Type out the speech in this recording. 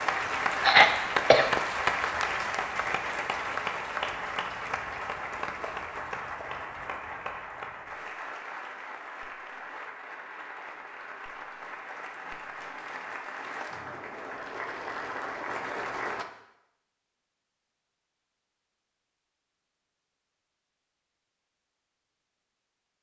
(no speech)